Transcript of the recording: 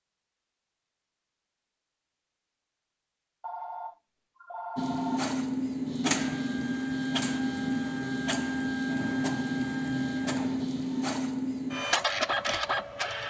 (no speech)